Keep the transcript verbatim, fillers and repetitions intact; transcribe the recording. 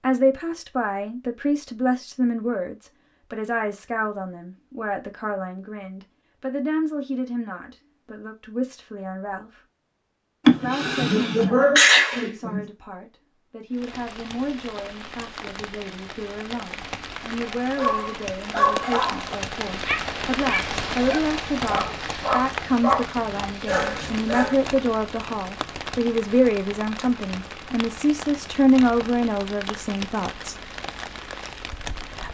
As they passed by, the priest blessed them in words, but his eyes scowled on them, whereat the carline grinned. But the damsel heeded him not, but looked wistfully on Ralph. Ralph said to himself, when he saw her depart, that he would have the more joy in the castle of his lady if they were alone, and would wear away the day until replacement fell forth. At last, a little after dark, back comes the carline again, and he met her at the door of the hall, for he was weary of his own company, and the ceaseless turning over and over of the same thoughts.